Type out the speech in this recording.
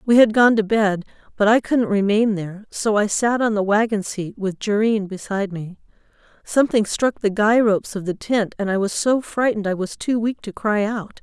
We had gone to bed, but I couldn't remain there, so I sat on the wagon seat with Jerrine beside me. Something struck the guy ropes of the tent, and I was so frightened I was too weak to cry out.